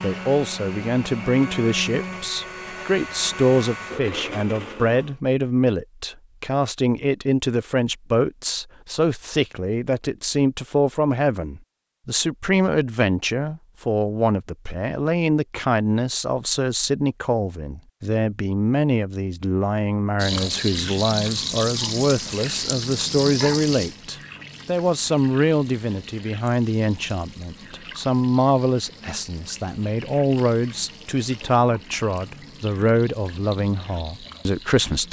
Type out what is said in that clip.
They also began to bring to the ships great stores of fish and of bread made of millet, casting it into the French boats so thickly that it seemed to fall from heaven. The supreme adventure for one of the pair lay in the kindness of Sir Sidney Colvin. There be many of these lying mariners whose lives are as worthless as the stories they relate. There was some real divinity behind the enchantment, some marvellous essence that made all roads Tusitala trod, the road of loving heart. At Christmas